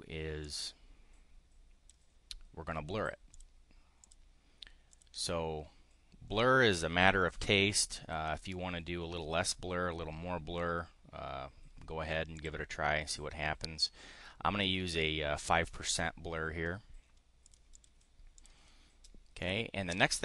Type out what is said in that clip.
is we're going to blur it. So blur is a matter of taste. If you want to do a little less blur, a little more blur, go ahead and give it a try and see what happens. I'm going to use a 5% blur here. Okay, and the next